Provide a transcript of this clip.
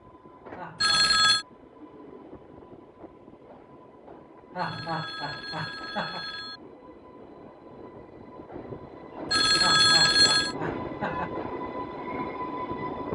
(no speech)